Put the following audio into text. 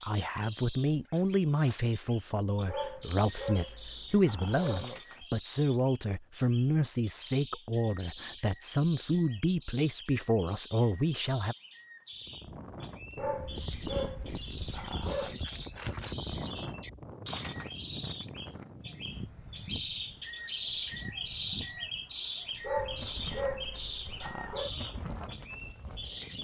I have with me only my faithful follower, Ralph Smith, who is below. But Sir Walter, for mercy's sake order that some food be placed before us, or we shall have...